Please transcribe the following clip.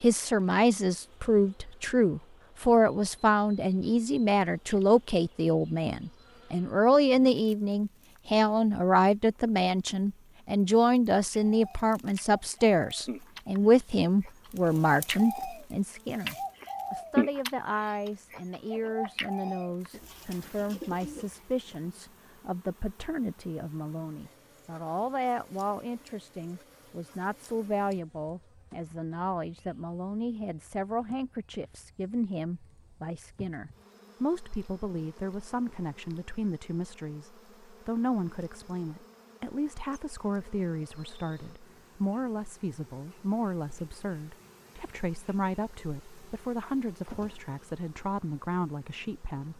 His surmises proved true, for it was found an easy matter to locate the old man. And early in the evening, Helen arrived at the mansion and joined us in the apartments upstairs. And with him were Martin and Skinner. A study of the eyes and the ears and the nose confirmed my suspicions of the paternity of Maloney. But all that, while interesting, was not so valuable as the knowledge that Maloney had several handkerchiefs given him by Skinner. Most people believed there was some connection between the two mysteries, though no one could explain it. At least half a score of theories were started, more or less feasible, more or less absurd. I have traced them right up to it, but for the hundreds of horse tracks that had trodden the ground like a sheep pen,